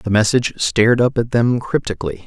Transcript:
The message stared up at them cryptically.